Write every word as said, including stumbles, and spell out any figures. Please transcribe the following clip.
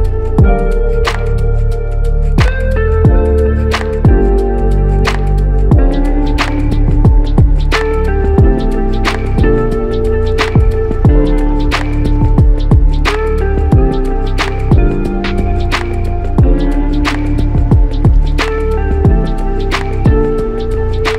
(no speech)